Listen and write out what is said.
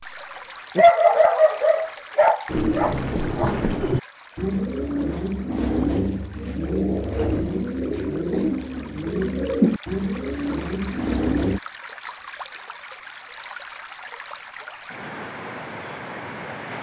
(no speech)